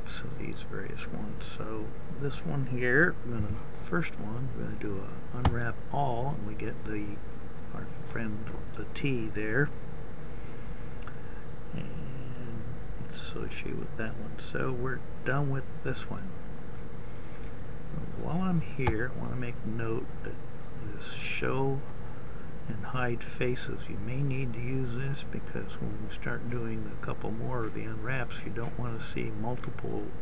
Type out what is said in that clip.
So these various ones. So this one here, first one, we're going to do a unwrap all, and we get our friend the T there, and associate with that one. So we're done with this one. While I'm here, I want to make note that this show and hide faces, you may need to use this because when we start doing a couple more of the unwraps, you don't want to see multiple